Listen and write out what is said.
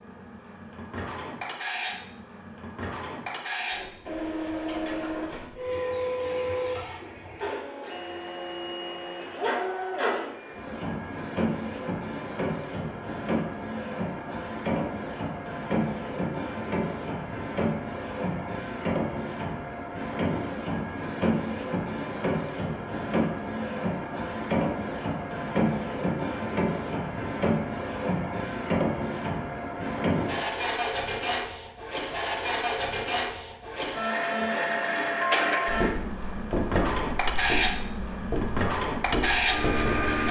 (no speech)